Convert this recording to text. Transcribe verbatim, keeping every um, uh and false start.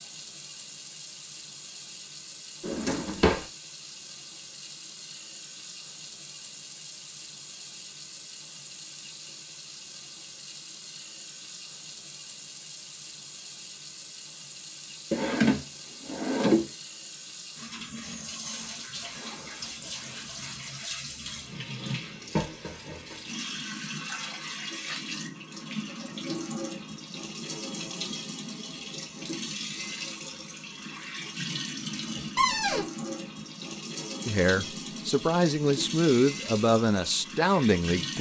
Hair surprisingly smooth above an astoundingly